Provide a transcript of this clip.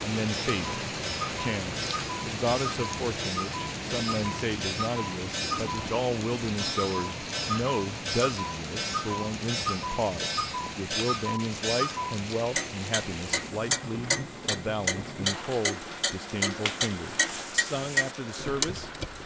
and then fate, chance, the goddess of fortune, which some men say does not exist, but which all wilderness goers know does exist for one instant pause. With Will Banion's life and wealth and happiness lightly a balance in cold, disdainful fingers. Sung after the service,